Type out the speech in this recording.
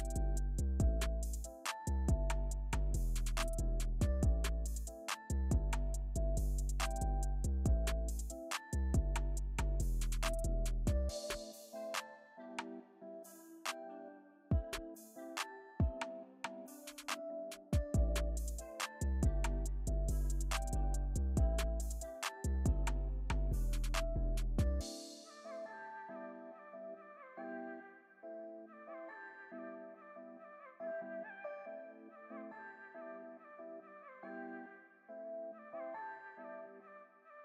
(no speech)